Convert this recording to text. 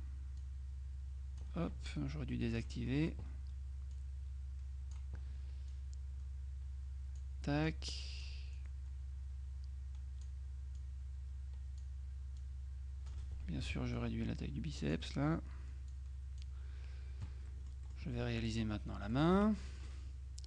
Hop, j'aurais dû désactiver. Tac. Bien sûr, je réduis la taille du biceps là. Je vais réaliser maintenant la main.